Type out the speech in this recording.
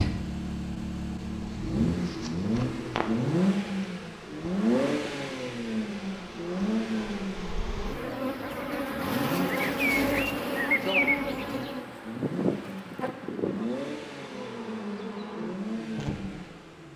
(no speech)